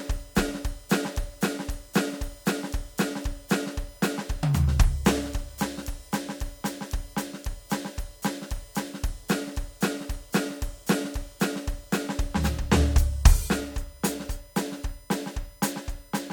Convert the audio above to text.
(no speech)